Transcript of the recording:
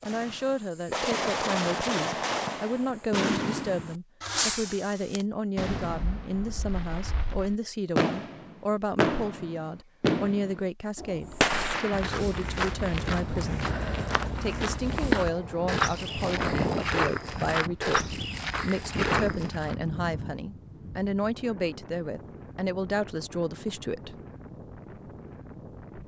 and I assured her that, take what time they pleased, I would not go in to disturb them, but would be either in or near the garden, in this summer house, or in the cedar one, or about my poultry yard, or near the great cascade, till I was ordered to return to my prison. Take the stinking oil drawn out of polygamia of the yolks by a retort, mixed with turpentine and hive honey, and anoint your bait therewith, and it will doubtless draw the fish to it.